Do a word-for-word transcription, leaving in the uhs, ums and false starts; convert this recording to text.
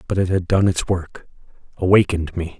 but it had done its work, awakened me.